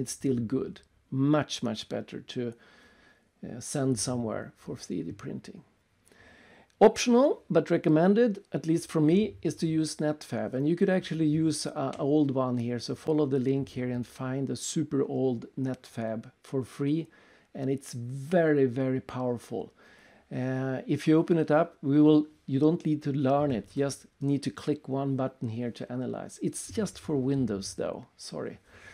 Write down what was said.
it's still good. Much better to send somewhere for 3D printing. Optional, but recommended, at least for me, is to use Netfabb. And you could actually use an old one here. So follow the link here and find a super old Netfabb for free. And it's very powerful. If you open it up, you don't need to learn it. You just need to click one button here to analyze. It's just for Windows though, sorry.